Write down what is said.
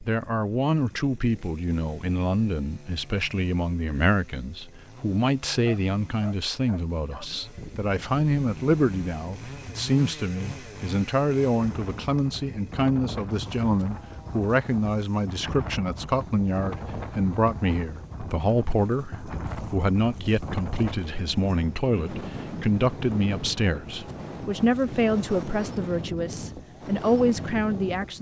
There are one or two people, in London, especially among the Americans, who might say the unkindest things about us. That I find him at liberty now, it seems to me, is entirely owing to the clemency and kindness of this gentleman who recognized my description at Scotland Yard and brought me here." The hall porter, who had not yet completed his morning toilet, conducted me upstairs. "Which never failed to oppress the virtuous, and always crowned the actions